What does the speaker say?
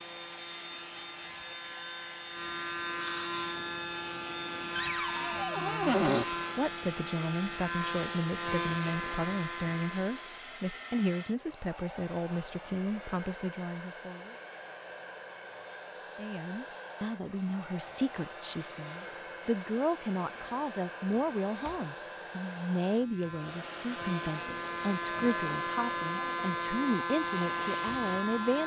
"What?" said the gentleman, stopping short in the midst of an immense puddle, and staring at her. "And here's Mrs. Pepper," said old Mr. King, pompously drawing her forward. "And now that we know her secret," she said, "the girl cannot cause us more real harm, and there may be a way to circumvent this unscrupulous Hopkins and turn the incident to our own advantage."